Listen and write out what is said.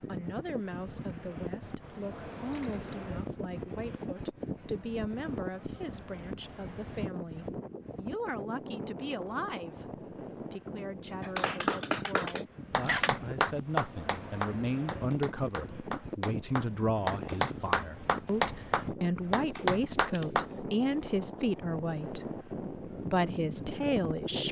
Another mouse of the West looks almost enough like Whitefoot to be a member of his branch of the family. "You are lucky to be alive," declared Chatterer the Red Squirrel. But I said nothing and remained under cover, waiting to draw his fire. And white waistcoat, and his feet are white, but his tail is